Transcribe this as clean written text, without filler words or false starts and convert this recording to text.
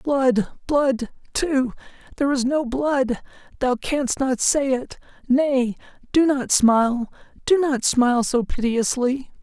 Blood, blood, too. There is no blood. Thou canst not say it. Nay, do not smile. Do not smile so piteously.